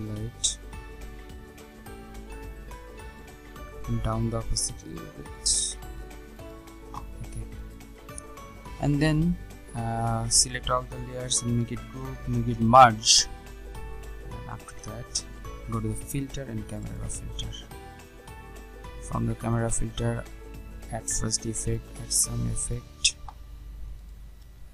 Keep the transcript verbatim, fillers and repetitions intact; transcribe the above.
light and down the opacity a bit. Okay, and then uh, select all the layers and make it group, make it merge, and after that go to the filter and camera filter. From the camera filter, add first effect, add some effect,